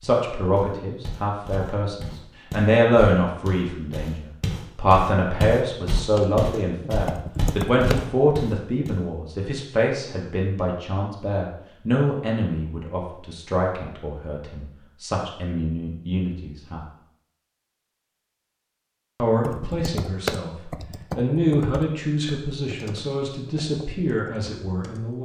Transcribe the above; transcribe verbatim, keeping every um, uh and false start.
Such prerogatives have fair persons, and they alone are free from danger. Parthenopaeus was so lovely and fair, that when he fought in the Theban wars, if his face had been by chance bare, no enemy would offer to strike at or hurt him. Such immunities have. However, placing herself, and knew how to choose her position so as to disappear, as it were, in the